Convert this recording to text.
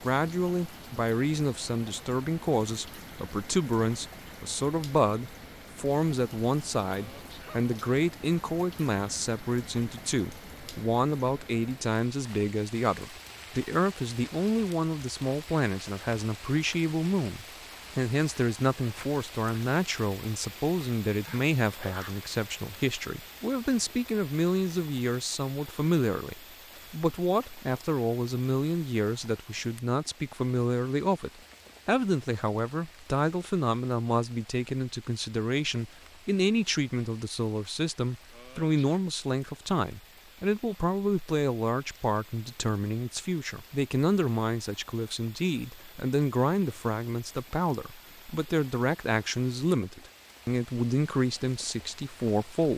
Gradually, by reason of some disturbing causes, a protuberance, a sort of bud, forms at one side, and the great inchoate mass separates into two, one about 80 times as big as the other. The Earth is the only one of the small planets that has an appreciable moon, and hence there is nothing forced or unnatural in supposing that it may have had an exceptional history. We have been speaking of millions of years somewhat familiarly. But what, after all, is a million years that we should not speak familiarly of it? Evidently, however, tidal phenomena must be taken into consideration in any treatment of the solar system through enormous length of time, and it will probably play a large part in determining its future. They can undermine such cliffs indeed, and then grind the fragments to powder, but their direct action is limited, and it would increase them 64-fold.